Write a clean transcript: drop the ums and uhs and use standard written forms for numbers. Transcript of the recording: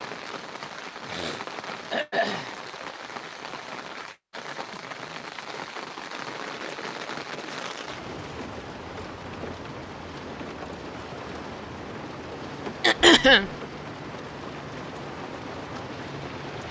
(no speech)